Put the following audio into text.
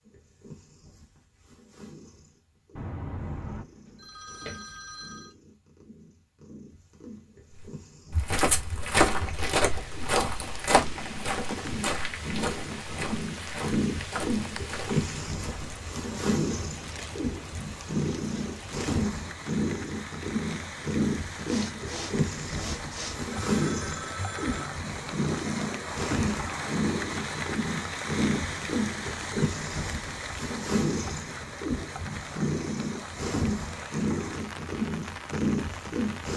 (no speech)